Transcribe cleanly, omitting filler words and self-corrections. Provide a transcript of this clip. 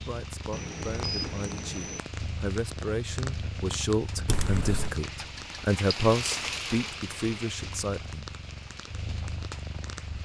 bright spot burned in either cheek. Her respiration was short and difficult, and her pulse beat with feverish excitement.